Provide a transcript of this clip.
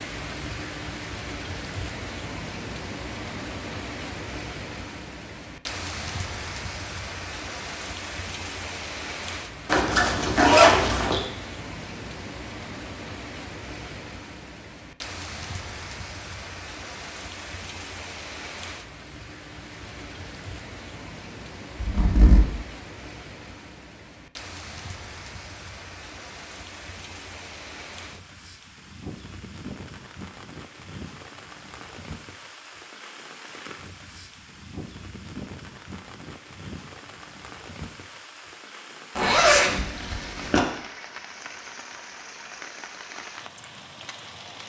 (no speech)